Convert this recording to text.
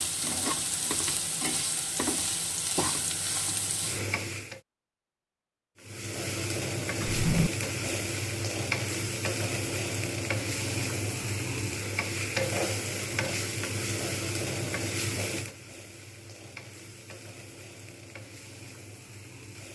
(no speech)